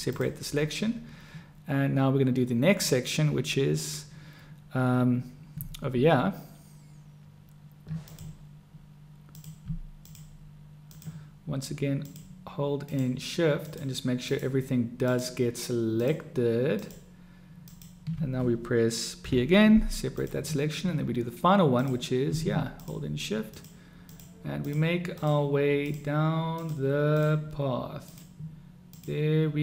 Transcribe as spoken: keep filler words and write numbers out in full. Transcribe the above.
separate the selection. And now we're going to do the next section, which is um, over here. Once again, hold in Shift and just make sure everything does get selected. And now we press P again, separate that selection, and then we do the final one, which is, yeah, hold in Shift. And we make our way down the path. There we